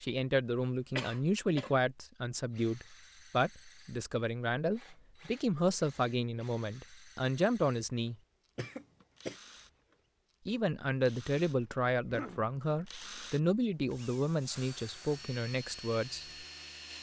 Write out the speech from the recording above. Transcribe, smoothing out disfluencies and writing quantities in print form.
She entered the room looking unusually quiet and subdued, but, discovering Randall, became herself again in a moment and jumped on his knee. Even under the terrible trial that wrung her, the nobility of the woman's nature spoke in her next words.